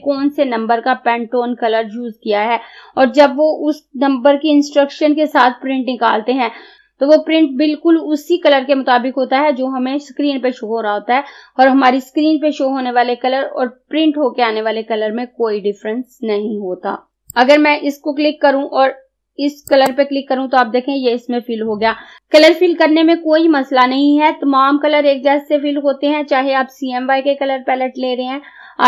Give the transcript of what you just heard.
कौन से नंबर का पेंटोन कलर यूज किया है, और जब वो उस नंबर की इंस्ट्रक्शन के साथ प्रिंट निकालते हैं तो वो प्रिंट बिल्कुल उसी कलर के मुताबिक होता है जो हमें स्क्रीन पे शो हो रहा होता है, और हमारी स्क्रीन पे शो होने वाले कलर और प्रिंट होके आने वाले कलर में कोई डिफरेंस नहीं होता। अगर मैं इसको क्लिक करूं और इस कलर पे क्लिक करूं तो आप देखें ये इसमें फिल हो गया। कलर फिल करने में कोई मसला नहीं है, तमाम कलर एक जैसे फिल होते हैं, चाहे आप CMY के कलर पैलेट ले रहे हैं,